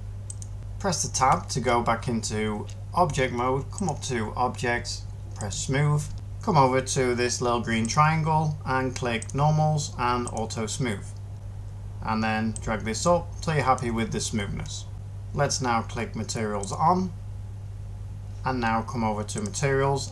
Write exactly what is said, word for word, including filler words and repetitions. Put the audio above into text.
Press the tab to go back into object mode, come up to objects, press smooth, come over to this little green triangle and click normals and auto smooth. And then drag this up till you're happy with the smoothness. Let's now click materials on, and now come over to materials